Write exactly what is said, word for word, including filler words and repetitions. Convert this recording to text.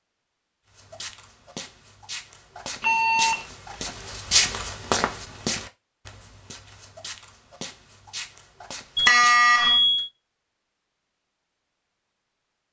(no speech)